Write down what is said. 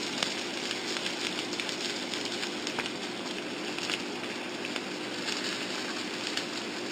(no speech)